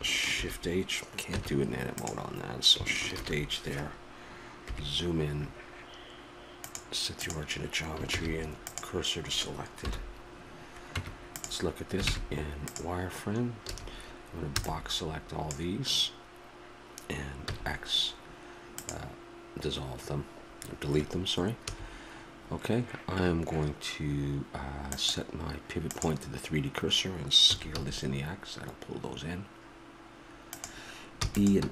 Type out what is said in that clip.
Shift H, can't do an edit mode on that, so Shift H there. Zoom in, set the origin of geometry and cursor to selected. Let's look at this in wireframe. I'm going to box select all these and X dissolve them, delete them, sorry. Okay, I'm going to set my pivot point to the 3D cursor and scale this in the X. That'll pull those in. E and